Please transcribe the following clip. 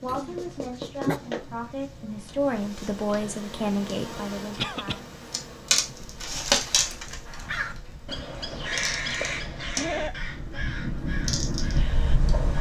Walter was minstrel and prophet and historian to the boys of the Canongate by the winter fire.